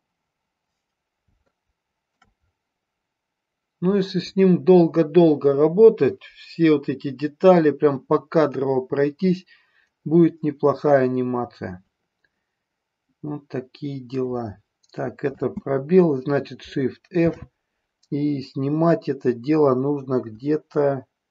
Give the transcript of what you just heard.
Но если с ним долго-долго работать, все вот эти детали прям покадрово пройтись, будет неплохая анимация. Вот такие дела. Так, это пробел, значит Shift F. И снимать это дело нужно где-то